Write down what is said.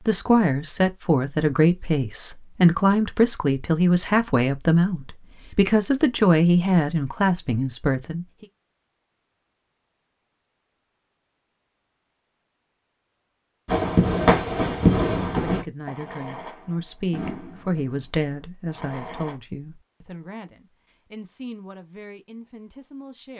The squire set forth at a great pace, and climbed briskly till he was halfway up the mount. Because of the joy he had in clasping his burthen, but he could neither drink nor speak, for he was dead, as I have told you. And Grandon, in seeing what a very infinitesimal share